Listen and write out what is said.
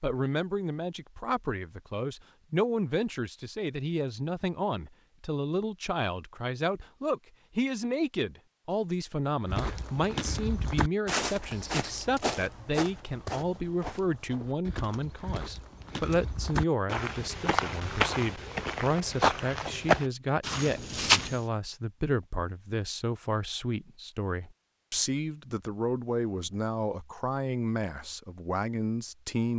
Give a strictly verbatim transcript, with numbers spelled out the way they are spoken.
But remembering the magic property of the clothes, no one ventures to say that he has nothing on, till a little child cries out, "Look, he is naked!" All these phenomena might seem to be mere exceptions, except that they can all be referred to one common cause. But let Senora, the distressed one, proceed, for I suspect she has got yet to tell us the bitter part of this so far sweet story. Perceived that the roadway was now a crying mass of wagons, teams,